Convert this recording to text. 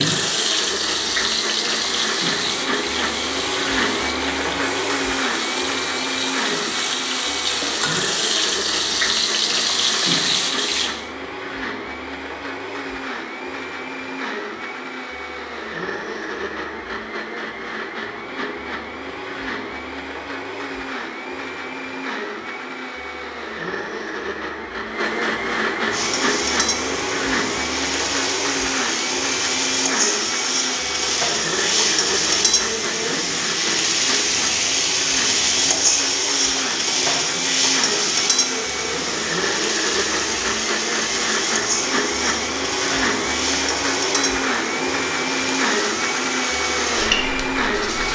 (no speech)